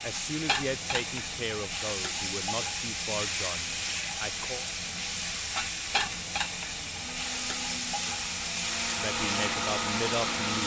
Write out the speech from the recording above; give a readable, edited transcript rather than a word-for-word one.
As soon as we had taken care of those who were not too far gone, I called that we met about mid-afternoon